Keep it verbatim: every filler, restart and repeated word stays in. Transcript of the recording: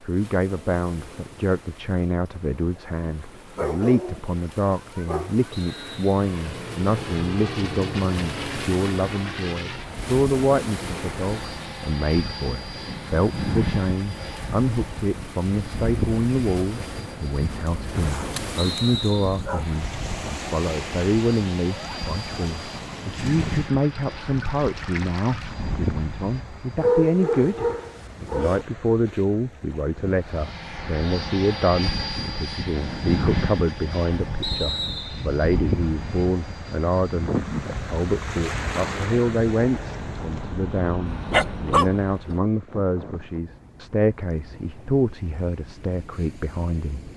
Drew gave a bound that jerked the chain out of Edward's hand, and leaped upon the dark thing, licking its whines and uttering little dog moans of pure love and joy. Saw the whiteness of the dog and made for it, felt the chain, unhooked it from the staple in the wall, and went out again, opened the door after him, and followed very willingly by Tree. "If you could make up some poetry now," he went on, "would that be any good?" The night before the duel, he wrote a letter, saying what he had done, and put it in a secret cupboard behind a picture of a lady who was born an Arden at Talbot Court. Up the hill they went, onto the downs, and in and out among the furze bushes. Staircase, he thought he heard a stair creak behind him.